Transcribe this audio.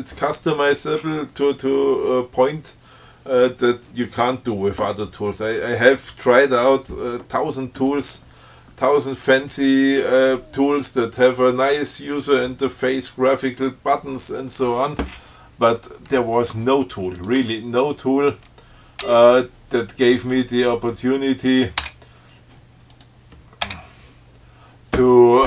It's customizable to a point that you can't do with other tools. I have tried out 1,000 tools, 1,000 fancy tools that have a nice user interface, graphical buttons and so on, but there was no tool, really no tool that gave me the opportunity to